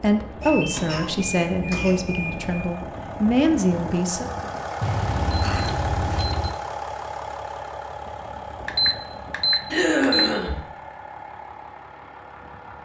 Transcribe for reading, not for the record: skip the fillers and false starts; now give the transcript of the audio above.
And, oh, sir," she said, and her voice began to tremble, "Mamsie'll be so—"